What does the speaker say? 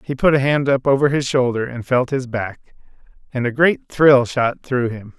He put a hand up over his shoulder and felt his back, and a great thrill shot through him.